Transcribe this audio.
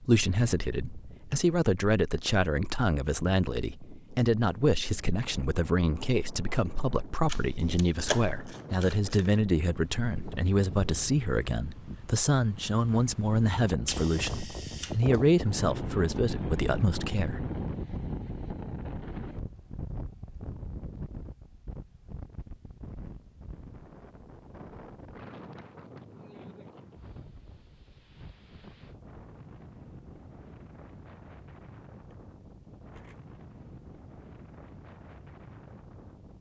Lucian hesitated, as he rather dreaded the chattering tongue of his landlady, and did not wish his connection with the Vrain case to become public property in Geneva Square. Now that his divinity had returned and he was about to see her again, the sun shone once more in the heavens for Lucian, and he arrayed himself for his visit with the utmost care.